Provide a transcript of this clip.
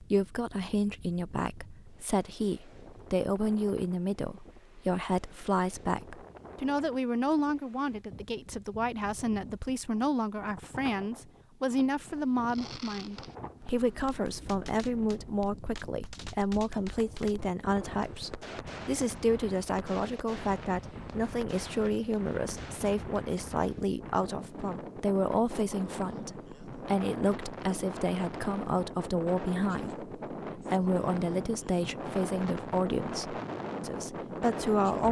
"You've got a hinge in your back," said he. "They open you in the middle. Your head flies back." To know that we were no longer wanted at the gates of the White House and that the police were no longer our friends was enough for the mob mind. He recovers from every mood more quickly and more completely than other types. This is due to the psychological fact that nothing is truly humorous save what is slightly out of plumb. They were all facing front, and it looked as if they had come out of the wall behind, and were on their little stage facing the audience. But to our own